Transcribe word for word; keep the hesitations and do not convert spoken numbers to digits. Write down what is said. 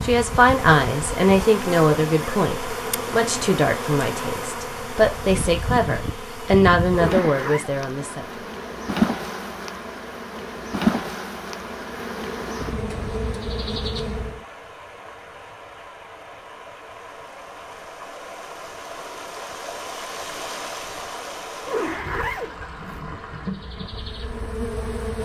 She has fine eyes, and I think no other good point. Much too dark for my taste. But they say clever, and not another word was there on the subject.